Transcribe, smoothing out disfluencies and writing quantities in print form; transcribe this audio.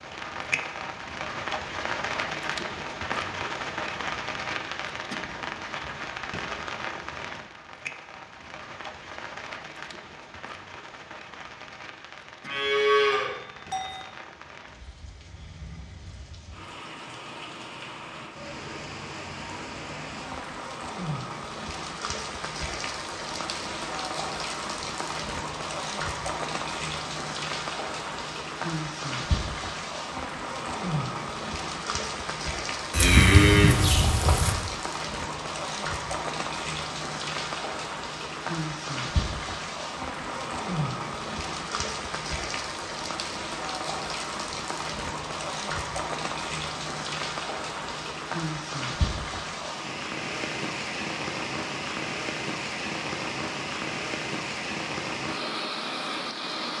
(no speech)